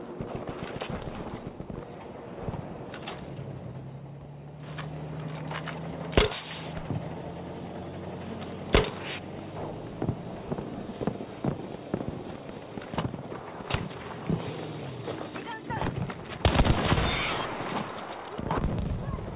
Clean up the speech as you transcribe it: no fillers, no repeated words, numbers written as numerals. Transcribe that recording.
(no speech)